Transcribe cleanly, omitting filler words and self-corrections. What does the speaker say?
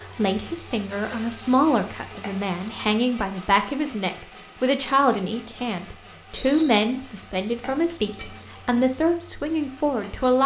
laid his finger on a smaller cut of a man hanging by the back of his neck, with a child in each hand, 2 men suspended from his feet, and the third swinging forward to a